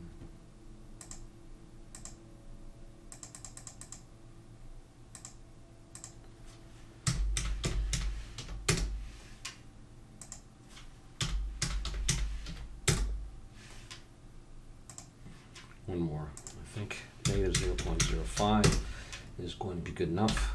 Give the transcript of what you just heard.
One more. I think negative 0.05 is going to be good enough.